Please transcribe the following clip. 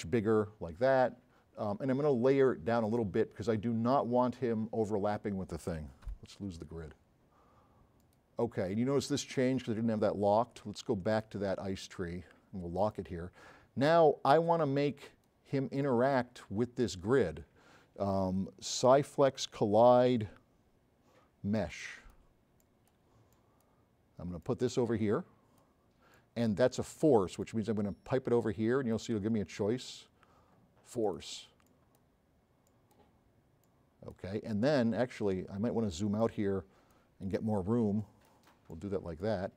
bigger like that. And I'm going to layer it down a little bit because I do not want him overlapping with the thing. Let's lose the grid. Okay, and you notice this changed because I didn't have that locked. Let's go back to that ice tree and we'll lock it here. Now I want to make him interact with this grid. Cyflex collide mesh. I'm going to put this over here. And that's a force, which means I'm going to pipe it over here, and you'll see it'll give me a choice. Force. Okay, and then actually I might want to zoom out here and get more room. We'll do that like that.